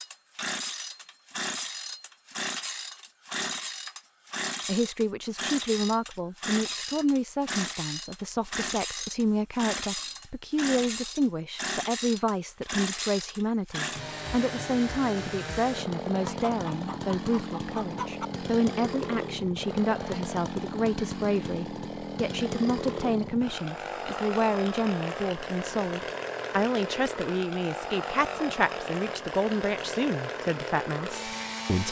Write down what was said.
A history which is chiefly remarkable from the extraordinary circumstance of the softer sex assuming a character peculiarly distinguished for every vice that can disgrace humanity, and at the same time for the exertion of the most daring though brutal courage. Though in every action she conducted herself with the greatest bravery, yet she could not obtain a commission, as they were in general bought and sold. "I only trust that we may escape cats and traps and reach the Golden Branch soon," said the fat Mouse.